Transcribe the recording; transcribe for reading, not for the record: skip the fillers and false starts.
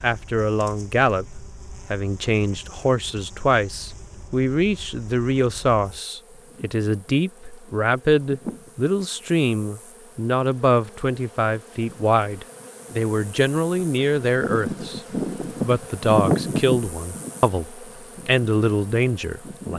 After a long gallop, having changed horses twice, we reached the Rio Sauce. It is a deep, rapid, little stream not above 25 feet wide. They were generally near their earths, but the dogs killed one, Pavel, and a little danger, like